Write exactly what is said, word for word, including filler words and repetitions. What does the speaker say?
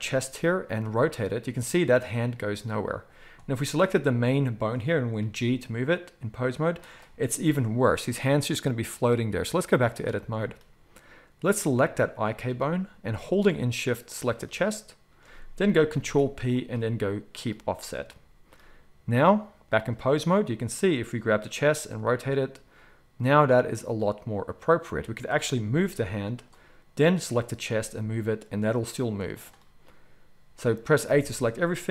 chest here and rotate it, you can see that hand goes nowhere. And if we selected the main bone here and went G to move it in pose mode, it's even worse. His hand's just going to be floating there. So let's go back to edit mode. Let's select that I K bone and holding in shift, select the chest, then go control P and then go keep offset. Now back in pose mode, you can see if we grab the chest and rotate it, now that is a lot more appropriate. We could actually move the hand, then select the chest and move it, and that'll still move. So press A to select everything.